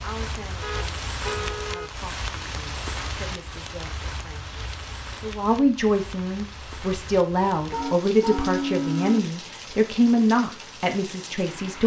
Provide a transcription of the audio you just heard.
Also, our prophecy is that Mr. Death is Francis. So while rejoicing were still loud over the departure of the enemy, there came a knock at Mrs. Tracy's door.